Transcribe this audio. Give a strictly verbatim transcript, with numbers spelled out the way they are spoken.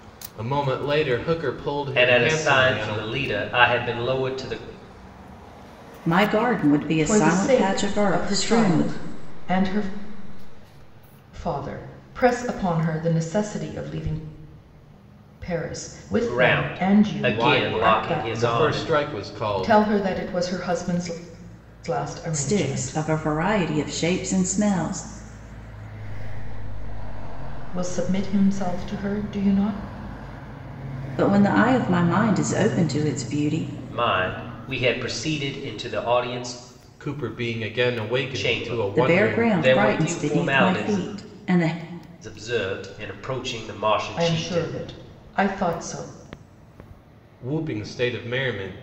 A moment later, Hooker pulled him. And at a sign from the leader, I had been lowered to the... My garden would be a silent patch of earth strewn with... And her father, press upon her the necessity of leaving Paris with them and you. Again, locking his arm. The first strike was called. Tell her that it was her husband's last arrangement. Sticks of a variety of shapes and smells. Will submit himself to her, do you not? But when the eye of my mind is open to its beauty... Mind, we had proceeded into the audience... Cooper being again awakened chamber. to a wondering... The bare ground brightens beneath my feet, and the... observed in approaching the Martian chieftain. I am sure of it. I thought so. Whooping state of merriment